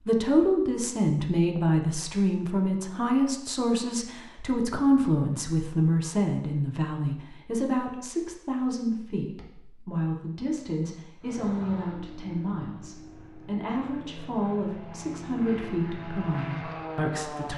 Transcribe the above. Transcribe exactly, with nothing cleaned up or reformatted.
The total descent made by the stream from its highest sources to its confluence with the Merced in the valley is about six thousand feet, while the distance is only about ten miles. An average fall of six hundred feet per mile marks the